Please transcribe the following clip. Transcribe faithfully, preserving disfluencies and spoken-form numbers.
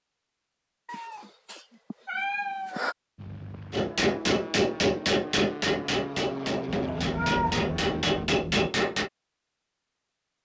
(no speech)